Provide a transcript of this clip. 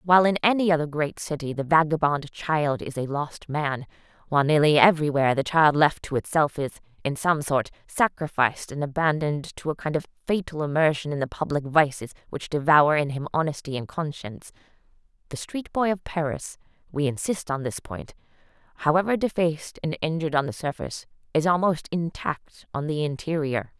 While in any other great city the vagabond child is a lost man, while nearly everywhere the child left to itself is, in some sort, sacrificed and abandoned to a kind of fatal immersion in the public vices which devour in him honesty and conscience, the street boy of Paris, we insist on this point, however defaced and injured on the surface, is almost intact on the interior.